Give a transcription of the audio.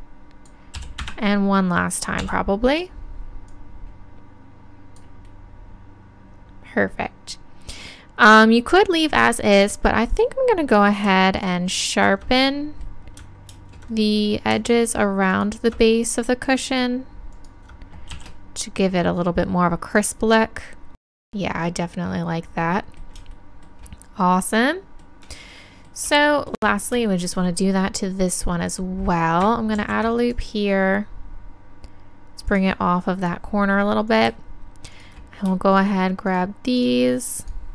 And one last time probably. Perfect. You could leave as is, but I think I'm gonna go ahead and sharpen the edges around the base of the cushion to give it a little bit more of a crisp look. Yeah, I definitely like that. Awesome. So lastly, we just want to do that to this one as well. I'm going to add a loop here. Let's bring it off of that corner a little bit. And we'll go ahead and grab these.